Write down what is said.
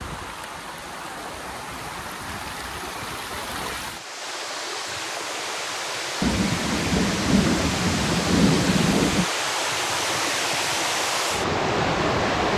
(no speech)